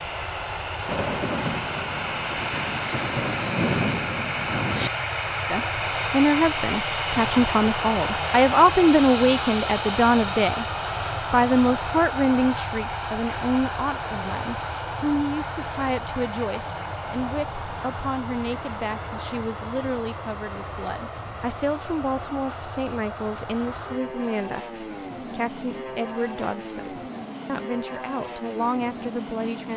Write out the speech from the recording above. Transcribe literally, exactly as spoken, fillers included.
And her husband, Captain Thomas Auld. I have often been awakened at the dawn of day by the most heart-rending shrieks of an own aunt of mine, whom he used to tie up to a joist, and whip upon her naked back till she was literally covered with blood. I sailed from Baltimore for Saint Michael's in the sloop Amanda, Captain Edward Dodson. I did not venture out till long after the bloody